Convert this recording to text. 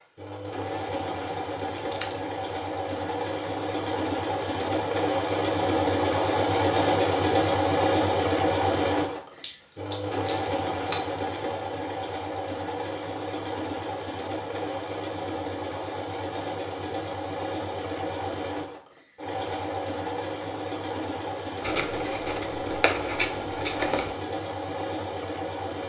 (no speech)